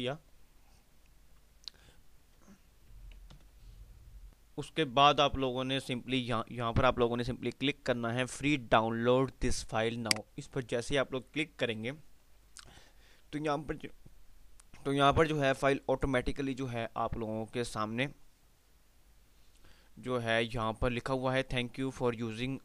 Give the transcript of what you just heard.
उसके बाद आप लोगों ने सिंपली यहाँ पर आप लोगों ने सिंपली क्लिक करना है free download this file now. इस पर जैसे ही आप लोग क्लिक करेंगे तो यहाँ पर जो है फाइल ऑटोमेटिकली जो है आप लोगों के सामने जो है यहाँ पर लिखा हुआ है थैंक यू फॉर यूजिंग